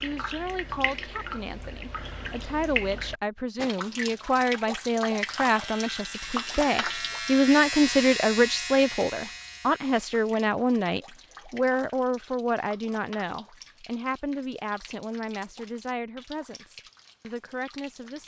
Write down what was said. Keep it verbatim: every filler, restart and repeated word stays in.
He was generally called Captain Anthony, a title which, I presume, he acquired by sailing a craft on the Chesapeake Bay. He was not considered a rich slaveholder. Aunt Hester went out one night, where or for what I do not know, and happened to be absent when my master desired her presence. The correctness of this